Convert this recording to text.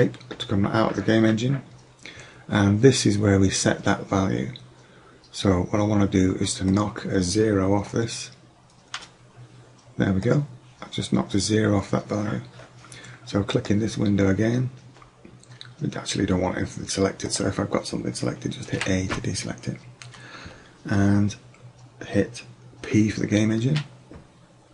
to come out of the game engine, and this is where we set that value. So what I want to do is to knock a 0 off this. There we go, I've just knocked a 0 off that value. So click in this window again. We actually don't want anything selected, so if I've got something selected, just hit A to deselect it, and hit P for the game engine.